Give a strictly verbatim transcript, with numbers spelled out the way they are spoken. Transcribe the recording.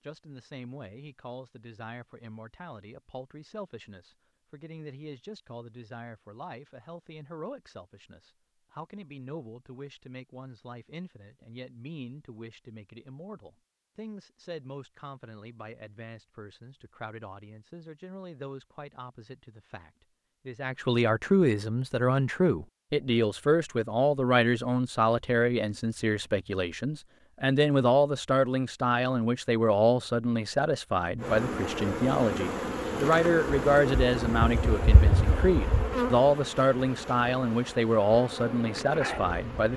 Just in the same way, he calls the desire for immortality a paltry selfishness, forgetting that he has just called the desire for life a healthy and heroic selfishness. How can it be noble to wish to make one's life infinite, and yet mean to wish to make it immortal? Things said most confidently by advanced persons to crowded audiences are generally those quite opposite to the fact. It is actually our truisms that are untrue. It deals first with all the writer's own solitary and sincere speculations, and then with all the startling style in which they were all suddenly satisfied by the Christian theology. The writer regards it as amounting to a convincing creed, with all the startling style in which they were all suddenly satisfied by the